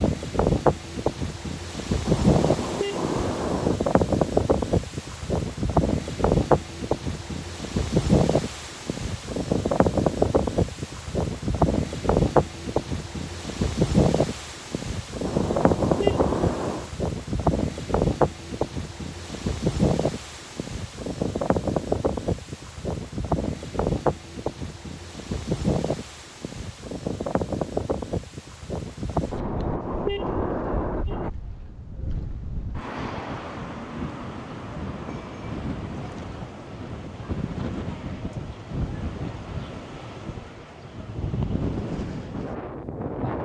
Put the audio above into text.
(no speech)